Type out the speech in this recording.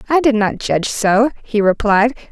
"I did not judge so," he replied.